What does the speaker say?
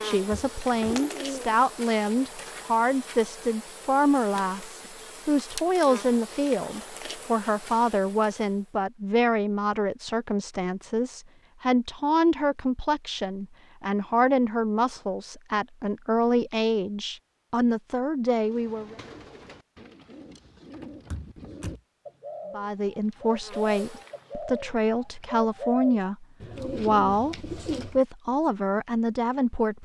She was a plain, stout-limbed, hard-fisted farmer lass, whose toils in the field, for her father was in but very moderate circumstances, had tanned her complexion and hardened her muscles at an early age. On the third day we were by the enforced wait, the trail to California, while, with Oliver and the Davenport